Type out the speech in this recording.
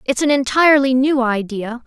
It's an entirely new idea.